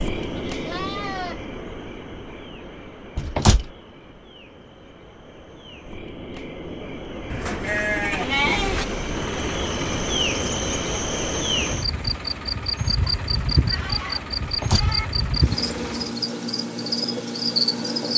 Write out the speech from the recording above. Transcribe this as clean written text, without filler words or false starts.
(no speech)